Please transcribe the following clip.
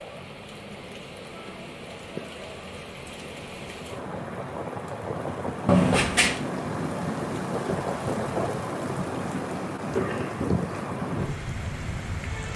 (no speech)